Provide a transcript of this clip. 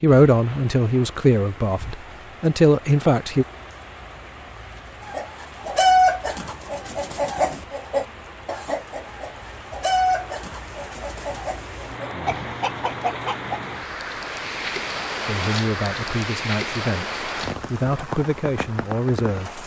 He rode on until he was clear of Barford, until, in fact, he knew about the previous night's events, without equivocation or reserve.